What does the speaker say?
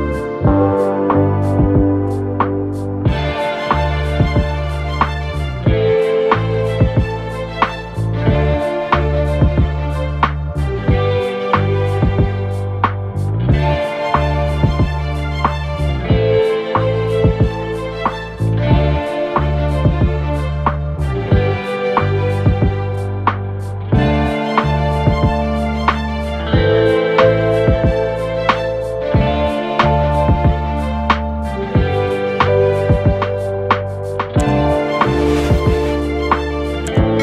(no speech)